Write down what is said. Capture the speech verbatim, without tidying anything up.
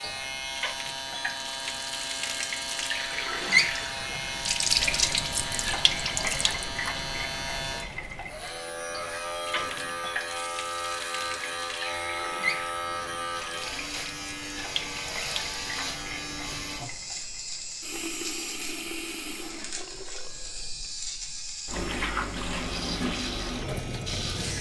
(no speech)